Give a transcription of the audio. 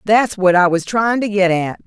That's what I was trying to get at.